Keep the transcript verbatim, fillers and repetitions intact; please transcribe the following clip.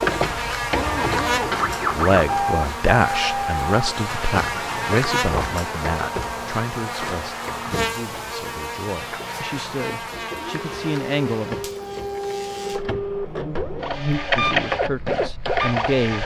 Leg for a dash, and the rest of the pack race about like mad, trying to express the exuberance of their joy. As she stood, she could see an angle of it with curtains, and gazed